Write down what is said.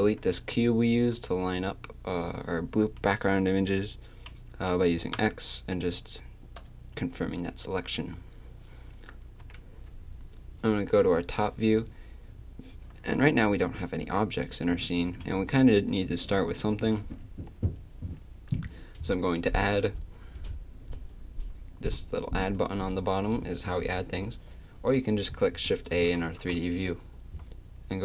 delete this cube we used to line up our blue background images by using X and just confirming that selection. I'm going to go to our top view, and right now we don't have any objects in our scene, and we kind of need to start with something. So I'm going to add. This little add button on the bottom is how we add things, or you can just click Shift A in our 3D view.